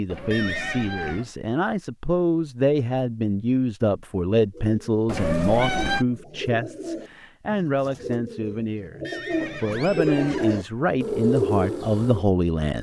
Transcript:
the famous sealers, and I suppose they had been used up for lead pencils and moth-proof chests and relics and souvenirs, for Lebanon is right in the heart of the Holy Land.